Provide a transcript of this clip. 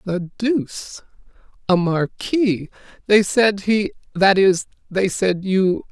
The deuce. A marquis. They said they said you